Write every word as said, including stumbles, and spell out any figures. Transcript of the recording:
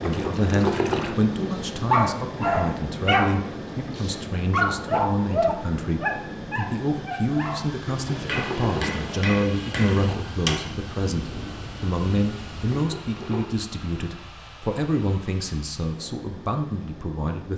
On the other hand, when too much time is occupied in traveling, we become strangers to our native country, and the over-curious in the customs of the past are generally ignorant of those of the present. Among men, the most equally distributed, for everyone thinks himself so abundantly provided with